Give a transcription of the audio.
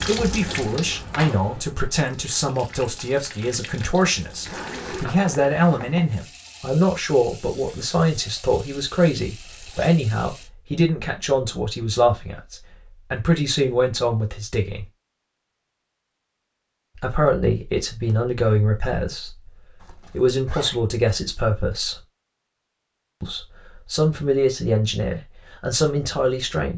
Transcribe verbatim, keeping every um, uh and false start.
It would be foolish, I know, to pretend to sum up Dostoevsky as a contortionist. He has that element in him. I'm not sure but what the scientists thought he was crazy, but anyhow, he didn't catch on to what he was laughing at, and pretty soon went on with his digging. Apparently, it had been undergoing repairs. It was impossible to guess its purpose. Some familiar to the engineer, and some entirely strange.